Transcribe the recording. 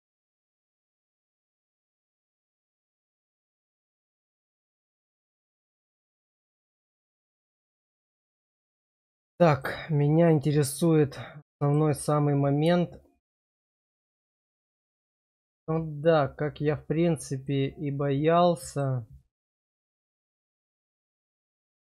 Так, меня интересует основной самый момент. Ну да, как я в принципе и боялся.